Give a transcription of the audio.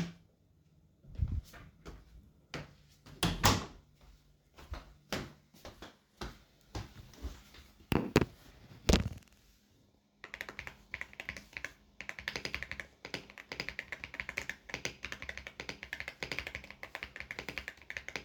(no speech)